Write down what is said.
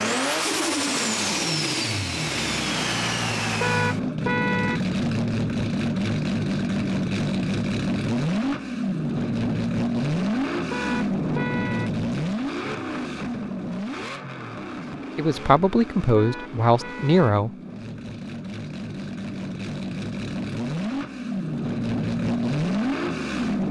It was probably composed whilst Nero